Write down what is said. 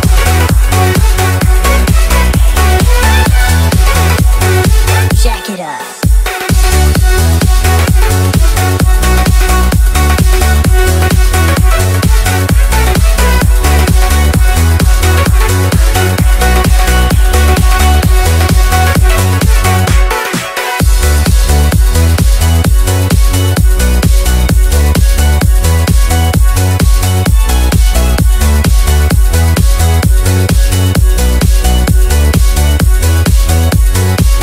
(no speech)